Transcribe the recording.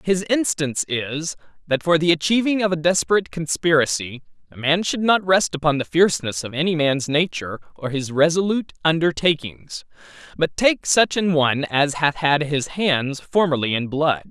His instance is that for the achieving of a desperate conspiracy, a man should not rest upon the fierceness of any man's nature or his resolute undertakings, but take such an one as hath had his hands formerly in blood.